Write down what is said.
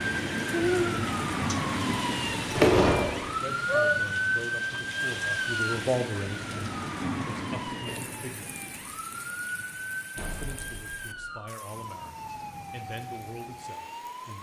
To expire all Americans, and then the world itself